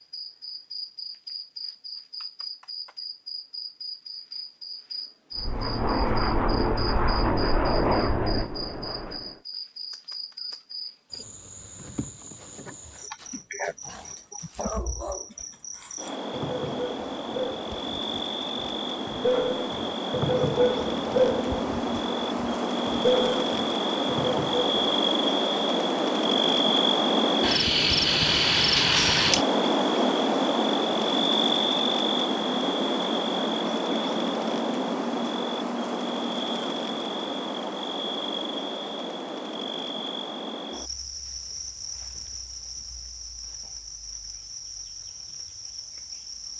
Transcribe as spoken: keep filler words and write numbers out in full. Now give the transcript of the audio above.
(no speech)